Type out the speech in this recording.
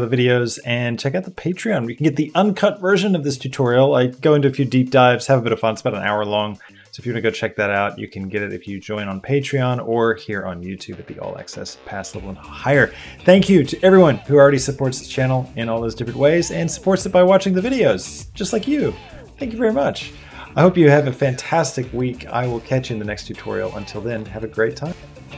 the videos and check out the Patreon. You can get the uncut version of this tutorial. I go into a few deep dives, have a bit of fun. It's about an hour long. So if you want to go check that out, you can get it if you join on Patreon or here on YouTube at the All Access Pass level and higher. Thank you to everyone who already supports this channel in all those different ways and supports it by watching the videos, just like you. Thank you very much. I hope you have a fantastic week. I will catch you in the next tutorial. Until then, have a great time.